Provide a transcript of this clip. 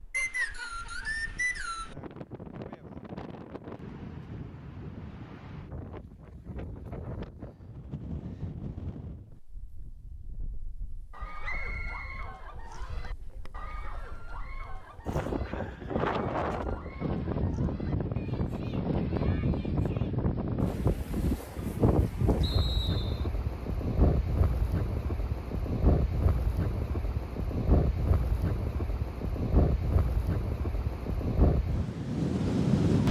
(no speech)